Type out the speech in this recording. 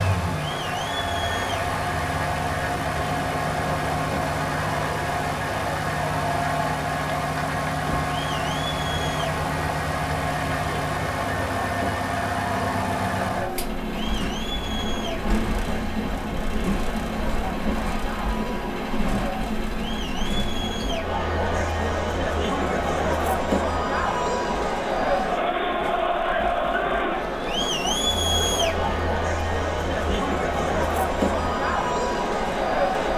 (no speech)